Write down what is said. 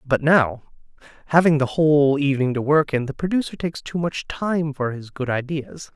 But now, having the whole evening to work in, the producer takes too much time for his good ideas.